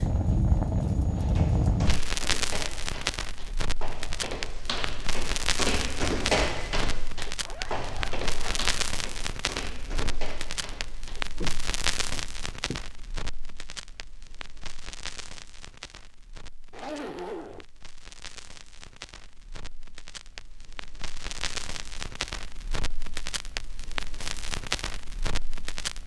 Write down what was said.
(no speech)